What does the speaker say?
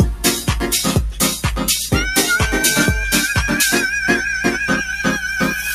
(no speech)